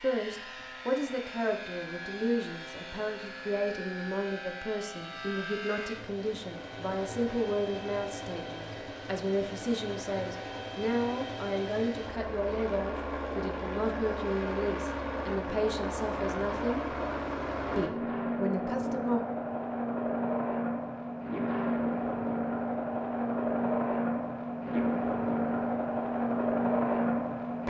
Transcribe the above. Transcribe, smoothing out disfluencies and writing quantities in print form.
First, what is the character of the delusions apparently created in the mind of a person in the hypnotic condition by a simple word of mouth statement, as when a physician says, "Now I am going to cut your leg off, but it will not hurt you in the least," and the patient suffers nothing? B. When a customer